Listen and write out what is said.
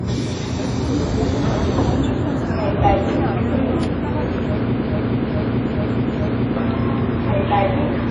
(no speech)